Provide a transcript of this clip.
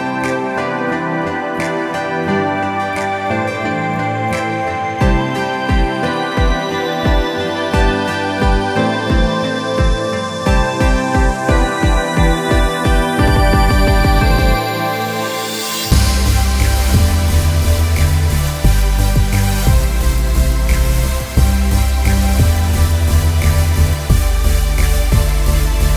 (no speech)